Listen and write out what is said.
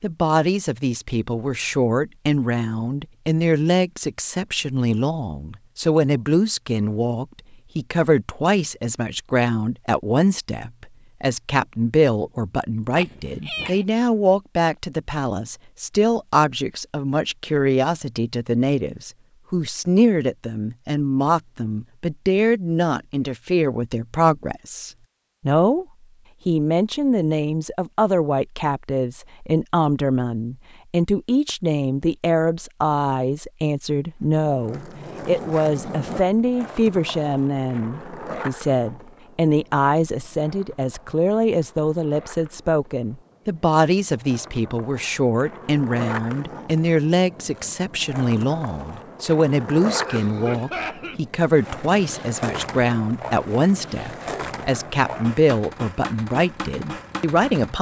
The bodies of these people were short and round, and their legs exceptionally long. So when a Blueskin walked, he covered twice as much ground at one step as Captain Bill or Button-Bright did. They now walked back to the palace, still objects of much curiosity to the natives, who sneered at them and mocked them, but dared not interfere with their progress. No, he mentioned the names of other white captives in Omdurman, and to each name the Arab's eyes answered no. It was Effendi Feversham, then, he said, and the eyes assented as clearly as though the lips had spoken. The bodies of these people were short and round, and their legs exceptionally long. So when a Blueskin walked, he covered twice as much ground at one step as Captain Bill or Button-Bright did. Riding a